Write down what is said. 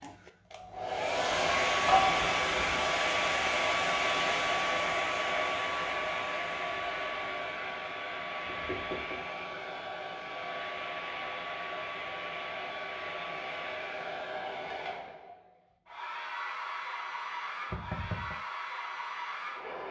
(no speech)